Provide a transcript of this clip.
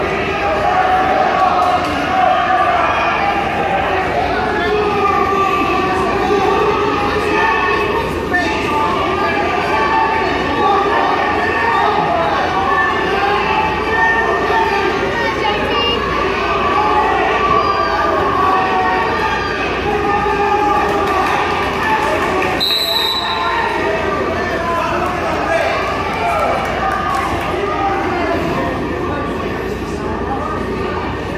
(no speech)